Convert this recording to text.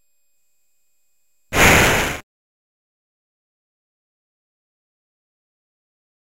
(no speech)